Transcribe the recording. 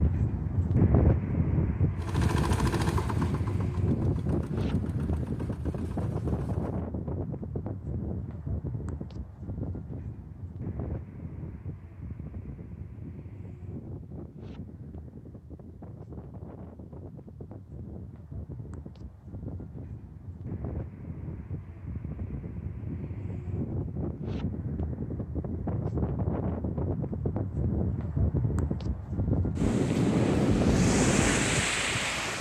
(no speech)